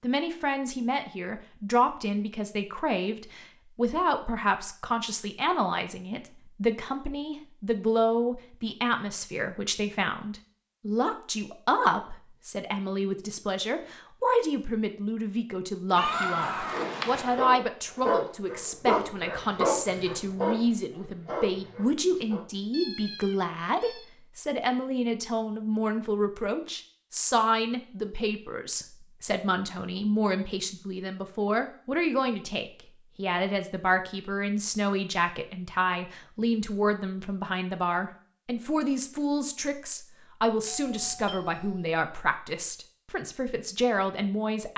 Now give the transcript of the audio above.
The many friends he met here dropped in because they craved, without perhaps consciously analysing it, the company, the glow, the atmosphere which they found. "Locked you up?" said Emily with displeasure. "Why do you permit Ludovico to lock you up? What had I but trouble to expect when I condescended to reason with a babe?" "Would you indeed be glad?" said Emily in a tone of mournful reproach. "Sign the papers," said Montoni, more impatiently than before. "What are you going to take?" he added, as the barkeeper, in snowy jacket and tie, leaned toward them from behind the bar. "And for these fools' tricks, I will soon discover by whom they are practised." Prince Fitzgerald and Moise